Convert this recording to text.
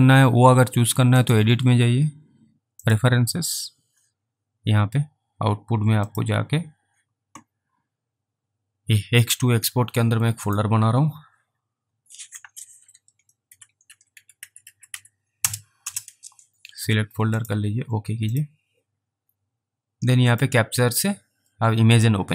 करना है वो अगर चूज़ करना है तो एडिट में जाइए, प्रेफरेंसेस, यहाँ पे आउटपुट में आपको जाके X2 एक्सपोर्ट के अंदर मैं एक फोल्डर बना रहा हूँ, सिलेक्ट फोल्डर कर लीजिए, ओके कीजिए। देन यहाँ पे कैप्चर से आप इमेज एंड ओपन